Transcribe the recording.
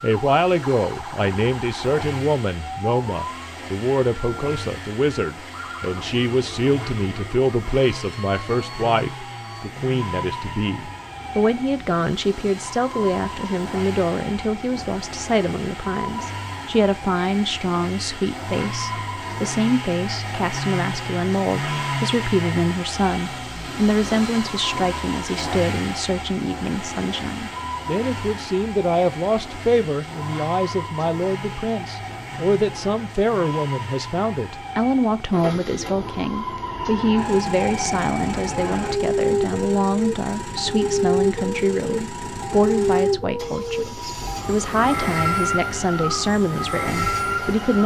A while ago, I named a certain woman, Noma, the ward of Hokosa, the wizard, and she was sealed to me to fill the place of my first wife, the queen that is to be. But when he had gone, she peered stealthily after him from the door until he was lost to sight among the pines. She had a fine, strong, sweet face. The same face, cast in a masculine mold, was repeated in her son, and the resemblance was striking as he stood in the searching evening sunshine. Then it would seem that I have lost favor in the eyes of my lord the prince, or that some fairer woman has found it. Alan walked home with Isabel King, but he was very silent as they went together down the long, dark, sweet-smelling country road, bordered by its white orchards. It was high time his next Sunday's sermon was written, but he could